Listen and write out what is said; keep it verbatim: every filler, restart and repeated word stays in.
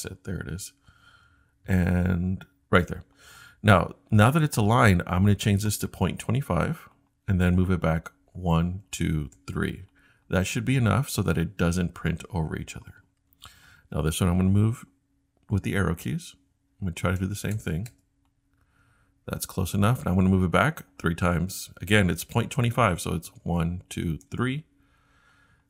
it. There it is. And right there. Now, now that it's aligned, I'm going to change this to zero point two five and then move it back one, two, three. That should be enough so that it doesn't print over each other. Now this one I'm going to move with the arrow keys. I'm going to try to do the same thing. That's close enough. Now I'm going to move it back three times. Again, it's zero point two five, so it's one, two, three.